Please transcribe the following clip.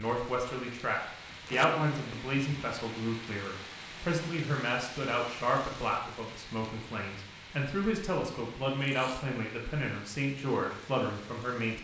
northwesterly track, the outlines of the blazing vessel grew clearer. Presently her mast stood out sharp and black above the smoke and flames, and through his telescope Blood made out plainly the pennon of St. George fluttering from her mainsail.